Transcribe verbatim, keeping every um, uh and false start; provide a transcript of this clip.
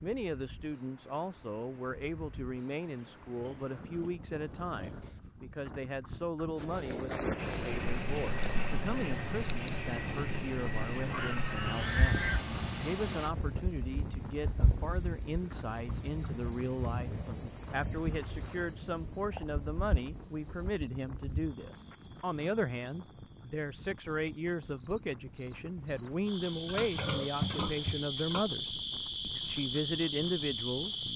Many of the students also were able to remain in school but a few weeks at a time because they had so little money with which to pay their board. The coming of Christmas, that first year of our residence in Alpena, gave us an opportunity to get a farther insight into the real life of the student. After we had secured some portion of the money, we permitted him to do this. On the other hand, their six or eight years of book education had weaned them away from the occupation of their mothers. She visited individuals,